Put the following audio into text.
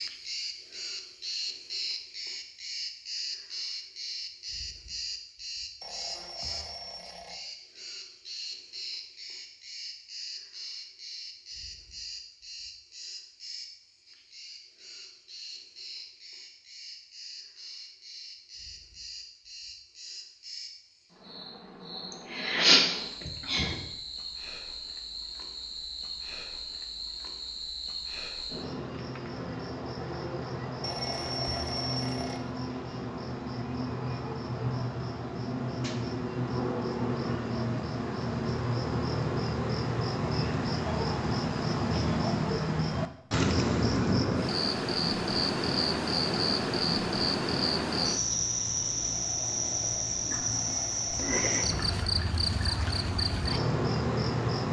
(no speech)